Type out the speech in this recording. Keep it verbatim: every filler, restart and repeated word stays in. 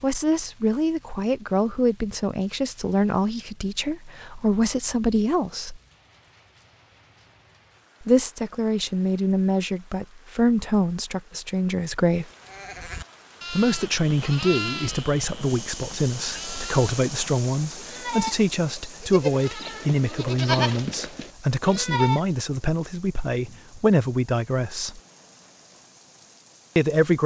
Was this really the quiet girl who had been so anxious to learn all he could teach her, or was it somebody else? This declaration, made in a measured but firm tone, struck the stranger as grave. The most that training can do is to brace up the weak spots in us, to cultivate the strong ones, and to teach us to avoid inimical environments, and to constantly remind us of the penalties we pay whenever we digress. Every